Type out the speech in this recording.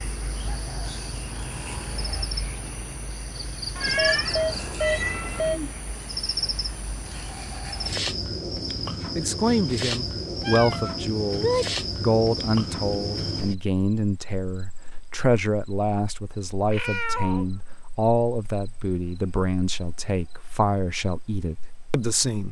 Exclaimed to him, wealth of jewels, gold untold, and gained in terror, treasure at last with his life obtained, all of that booty the brand shall take, fire shall eat it. The scene.